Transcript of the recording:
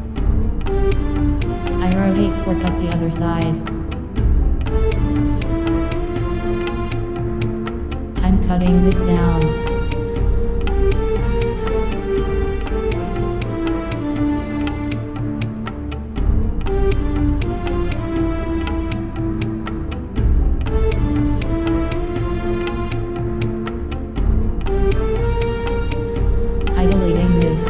I rotate for cut the other side. I'm cutting this down. Deleting this.